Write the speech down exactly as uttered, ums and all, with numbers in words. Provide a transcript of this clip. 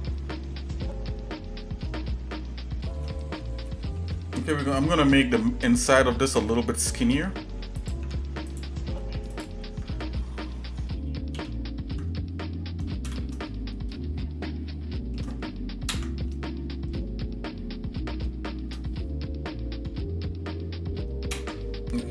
Okay, we're gonna, I'm gonna make the inside of this a little bit skinnier.